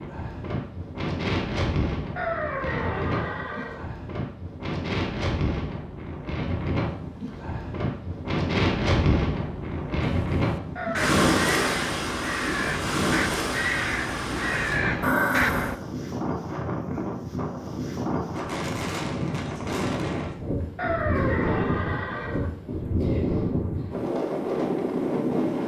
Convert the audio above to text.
(no speech)